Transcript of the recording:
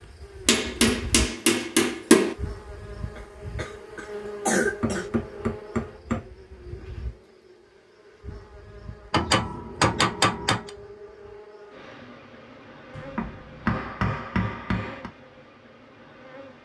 (no speech)